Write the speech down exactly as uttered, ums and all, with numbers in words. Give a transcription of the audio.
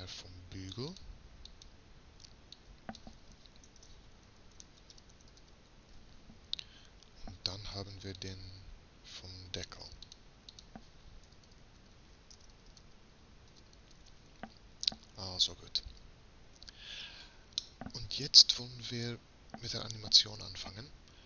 vom Bügel. Und dann haben wir den vom Deckel. Also gut. Und jetzt wollen wir mit der Animation anfangen.